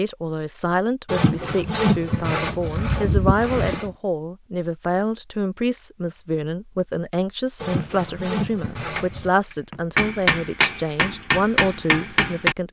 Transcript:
although silent with respect to Father Vaughan, his arrival at the Hall never failed to impress Miss Vernon with an anxious and fluttering tremor, which lasted until they had exchanged one or two significant